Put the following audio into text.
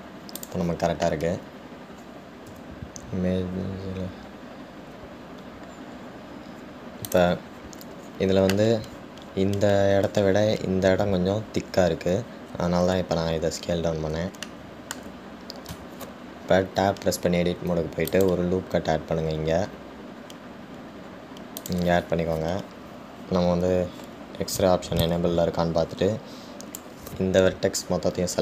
இப்போ நம்ம கரெக்டாக இருக்குது. இமேஜில் இப்போ இதில் வந்து இந்த இடத்த விட இந்த இடம் கொஞ்சம் திக்காக இருக்குது. அதனால தான் இப்போ நான் இதை ஸ்கேல் டவுன் பண்ணேன். இப்போ டேப் ப்ரெஸ் பண்ணி எடிட் மோடுக்கு போய்ட்டு ஒரு லூப் கட் ஆட் பண்ணுங்கள். இங்கே ஆட் பண்ணிக்கோங்க. நம்ம வந்து எக்ஸ்ட்ரா ஆப்ஷன் எனேபிளில் இருக்கான்னு பார்த்துட்டு இந்த வெர்டெக்ஸ் மொத்தத்தையும்